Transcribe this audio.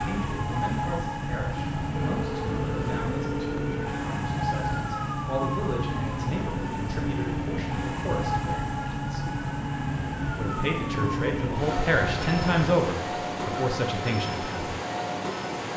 painful for many parts of the parish. Most turned to the bounties of 2 years' harvest for subsistence, while the village and its neighborhood contributed a portion of the poorest to their inheritance. It would have paid the church rate for the whole parish 10 times over before such a thing should have happened.